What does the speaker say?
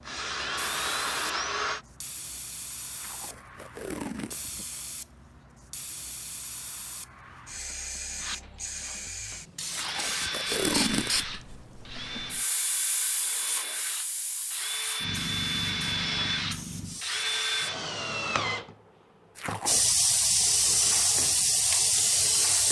(no speech)